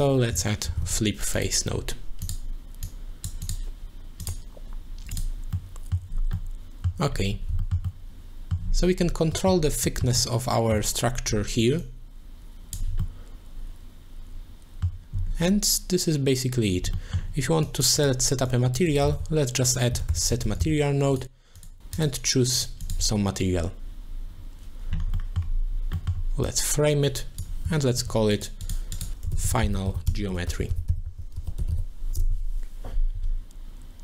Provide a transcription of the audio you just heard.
So let's add flip face node. Okay, so we can control the thickness of our structure here. And this is basically it. If you want to set up a material, let's just add set material node and choose some material. Let's frame it and let's call it final geometry.